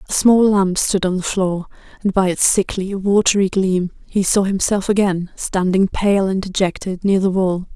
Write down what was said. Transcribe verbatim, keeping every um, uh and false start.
A small lamp stood on the floor, and by its sickly, watery gleam he saw himself again, standing pale and dejected near the wall.